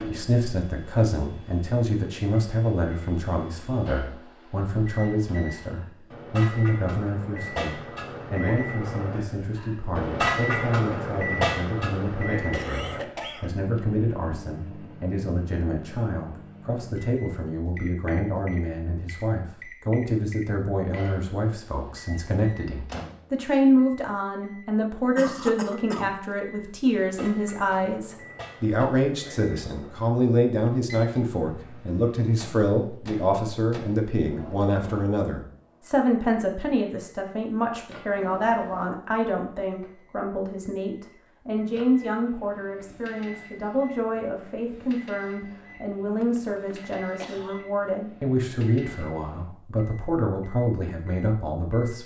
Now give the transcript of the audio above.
He sniffs at their cousin and tells you that she must have a letter from Charlie's father, one from Charlie's minister, one from the governor of your state, and one from some disinterested party certifying that Charlie has never been in a penitentiary, has never committed arson, and is a legitimate child. Across the table from you will be a Grand Army man and his wife, going to visit their boy Eleanor's wife's folks in Schenectady. The train moved on, and the porter stood looking after it with tears in his eyes. The outraged citizen calmly laid down his knife and fork and looked at his frill, the officer, and the pig, one after another. 7 pence a penny of this stuff ain't much for carrying all that along, I don't think, grumbled his mate, and Jane's young porter experienced the double joy of faith confirmed and willing service generously rewarded. I wish to read for a while, but the porter will probably have made up all the berths